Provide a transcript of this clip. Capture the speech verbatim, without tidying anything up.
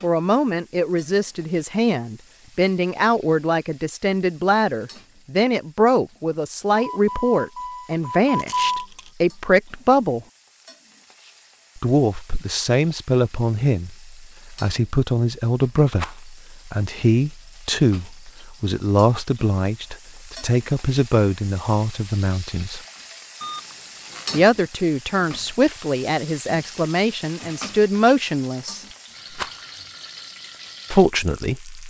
For a moment it resisted his hand, bending outward like a distended bladder. Then it broke with a slight report and vanished, a pricked bubble. Dwarf put the same spell upon him as he put on his elder brother, and he, too, was at last obliged to take up his abode in the heart of the mountains. The other two turned swiftly at his exclamation and stood motionless. Fortunately,